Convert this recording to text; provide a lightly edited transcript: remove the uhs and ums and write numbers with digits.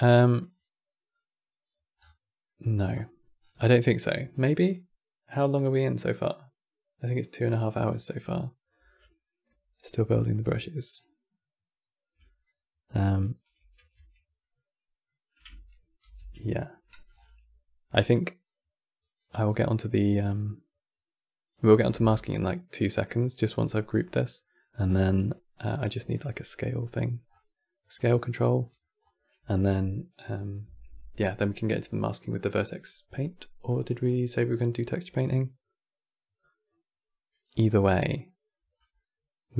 No, I don't think so. Maybe? How long are we in so far? I think it's 2.5 hours so far. Still building the brushes. Yeah. I think I will get onto the we'll get onto masking in like 2 seconds, just once I've grouped this, and then I just need like a scale thing, scale control, and then yeah, then we can get into the masking with the vertex paint. Or did we say we were going to do texture painting? Either way,